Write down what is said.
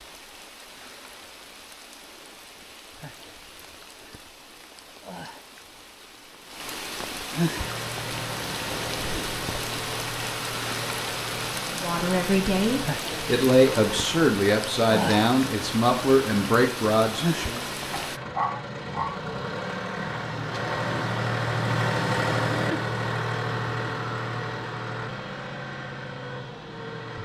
Water every day? It lay absurdly upside down, its muffler and brake rods short.